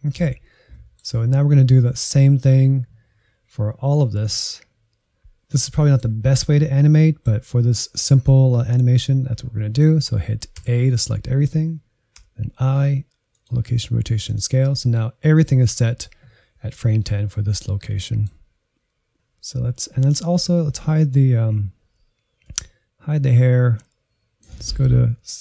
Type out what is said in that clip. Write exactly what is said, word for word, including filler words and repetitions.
Okay, so now we're going to do the same thing for all of this. This is probably not the best way to animate, but for this simple uh, animation, that's what we're going to do. So hit A to select everything, then I, location, rotation, scale. So now everything is set at frame ten for this location. So let's, and let's also, let's hide the, um, hide the hair. Let's go to